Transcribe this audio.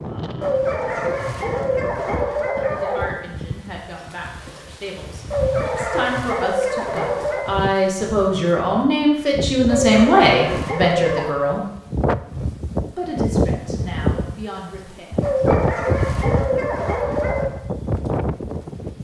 Our engine had gone back to their stables. It's time for us to go. I suppose your own name fits you in the same way, ventured the girl. But it is bent now, beyond repair.